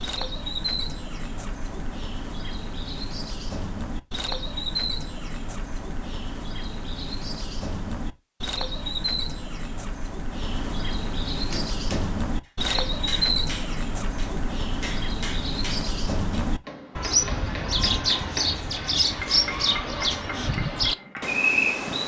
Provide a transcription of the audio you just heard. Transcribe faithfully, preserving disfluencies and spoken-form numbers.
(no speech)